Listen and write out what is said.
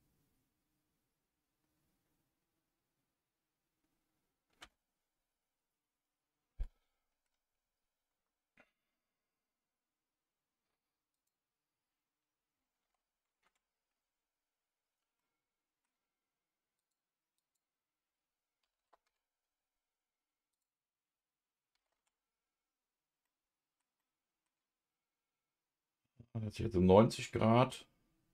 Jetzt hier 90 Grad.